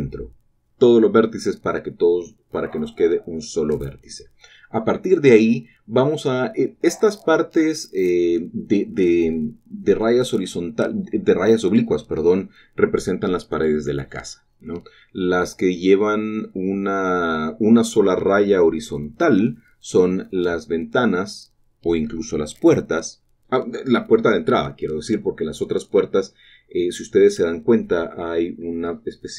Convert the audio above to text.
centro. Todos los vértices para que nos quede un solo vértice. A partir de ahí vamos a estas partes de rayas oblicuas, representan las paredes de la casa, ¿no? Las que llevan una sola raya horizontal son las ventanas o incluso las puertas. La puerta de entrada, quiero decir, porque las otras puertas, si ustedes se dan cuenta, hay una especie